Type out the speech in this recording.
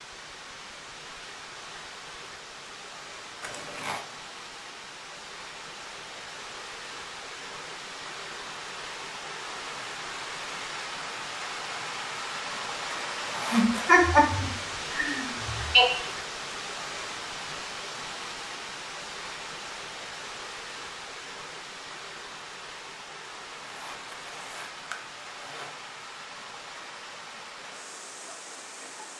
(no speech)